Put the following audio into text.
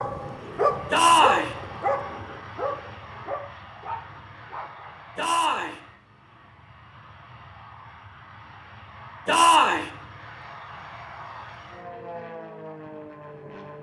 Die! Die! Die!